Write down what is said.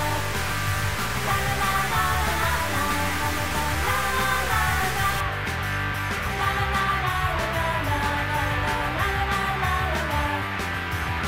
(no speech)